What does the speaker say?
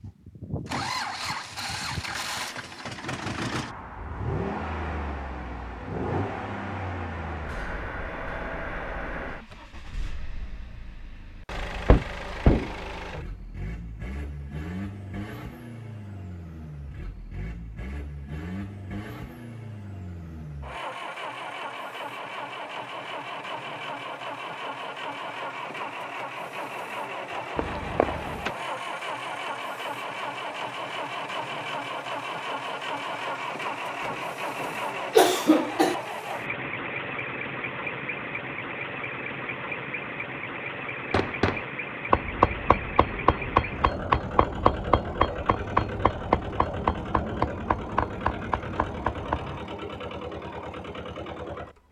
(no speech)